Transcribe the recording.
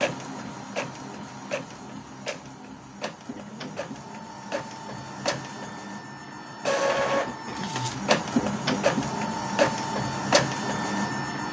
(no speech)